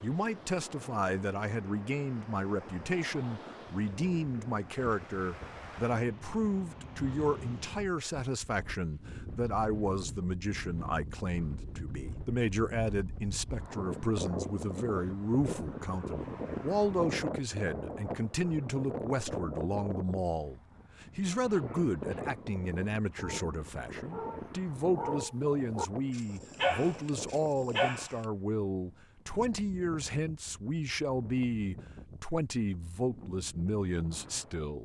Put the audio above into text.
You might testify that I had regained my reputation, redeemed my character, that I had proved to your entire satisfaction that I was the magician I claimed to be. The Major added, Inspector of Prisons, with a very rueful countenance. Waldo shook his head and continued to look westward along the Mall. He's rather good at acting in an amateur sort of fashion. Devoteless millions we, voteless all against our will. 20 years hence we shall be 20 voteless millions still.